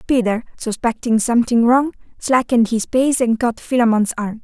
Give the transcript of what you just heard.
Peter, suspecting something wrong, slackened his pace and caught Philemon's arm.